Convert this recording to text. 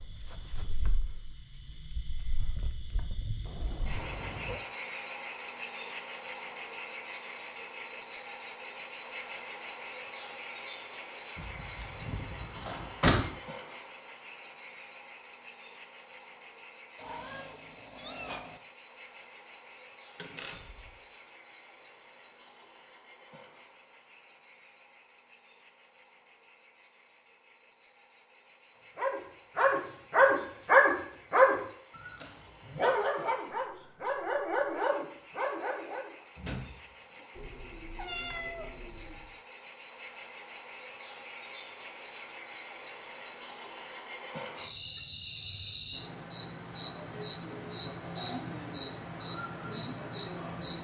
(no speech)